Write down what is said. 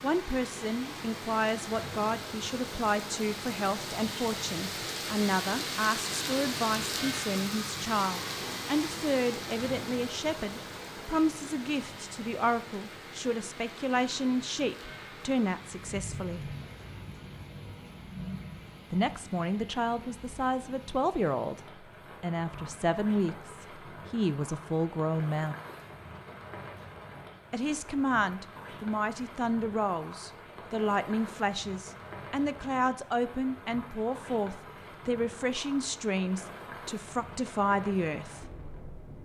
One person inquires what god he should apply to for health and fortune. Another asks for advice concerning his child. And a third, evidently a shepherd, promises a gift to the oracle should a speculation in sheep turn out successfully. The next morning the child was the size of a 12-year-old, and after 7 weeks he was a full-grown man. At his command the mighty thunder rolls, the lightning flashes, and the clouds open and pour forth their refreshing streams to fructify the earth.